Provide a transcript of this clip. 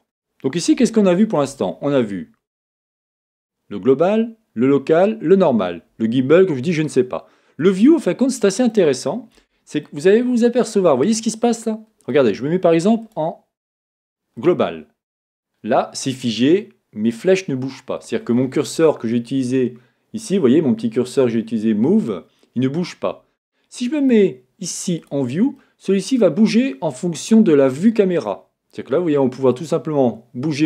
Donc ici, qu'est-ce qu'on a vu pour l'instant? On a vu le global, le local, le normal. Le gimbal, comme je dis, je ne sais pas. Le view, en fin de compte, c'est assez intéressant. C'est que vous allez vous apercevoir. Vous voyez ce qui se passe là? Regardez, je me mets par exemple en global. Là, c'est figé, mes flèches ne bougent pas. C'est-à-dire que mon curseur que j'ai utilisé ici, vous voyez, mon petit curseur que j'ai utilisé Move, il ne bouge pas. Si je me mets ici en View, celui-ci va bouger en fonction de la vue caméra. C'est-à-dire que là, vous voyez, on va pouvoir tout simplement bouger